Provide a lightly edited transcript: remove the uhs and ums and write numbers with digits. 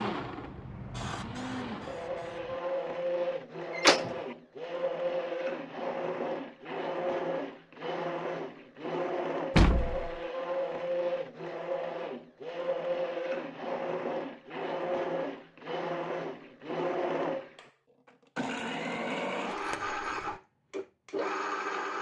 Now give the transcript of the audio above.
(no speech)